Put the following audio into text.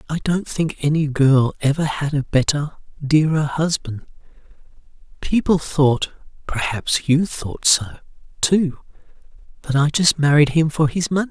I don't think any girl ever had a better, dearer husband. People thought, perhaps you thought so, too, that I just married him for his money.